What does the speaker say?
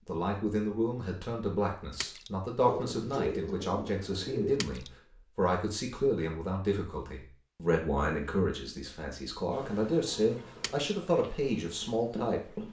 The light within the room had turned to blackness, not the darkness of night in which objects are seen dimly, for I could see clearly and without difficulty. Red wine encourages these fancies, Clark, and I dare say I should have thought a page of small type